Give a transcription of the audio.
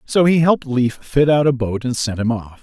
So he helped Leif fit out a boat and sent him off.